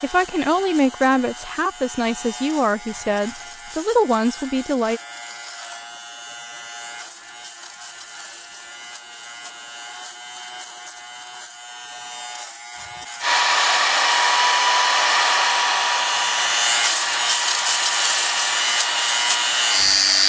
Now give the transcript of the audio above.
"If I can only make rabbits half as nice as you are," he said, "the little ones will be delighted."